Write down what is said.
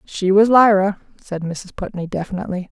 "She was Lyra," said Mrs. Putney definitely.